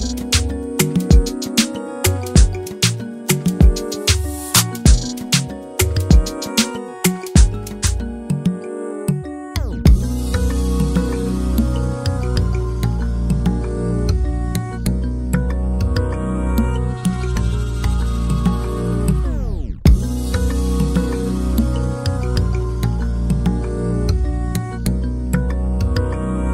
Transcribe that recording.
(no speech)